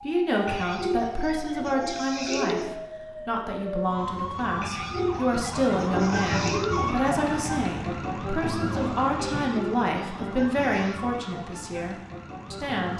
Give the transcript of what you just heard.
Do you know, Count, that persons of our time of life, not that you belong to the class, you are still a young man, but as I was saying, persons of our time of life have been very unfortunate this year. Stand.